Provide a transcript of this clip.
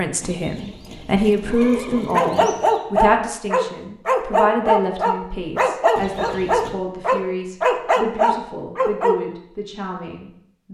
to him, and he approved them all, without distinction, provided they left him in peace, as the Greeks called the Furies, the beautiful, the good, the charming,